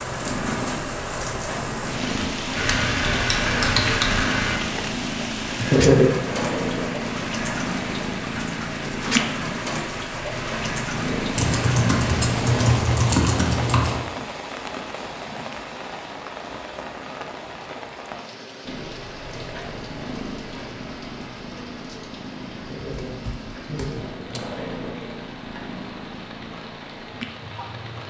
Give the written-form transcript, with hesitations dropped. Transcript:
(no speech)